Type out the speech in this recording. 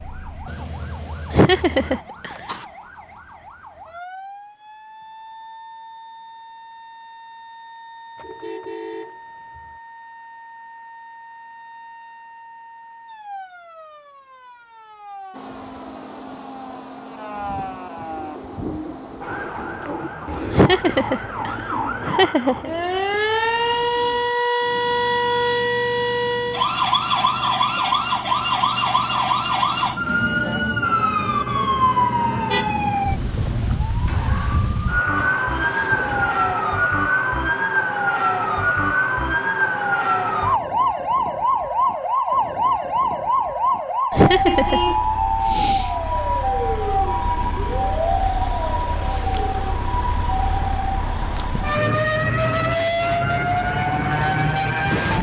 (no speech)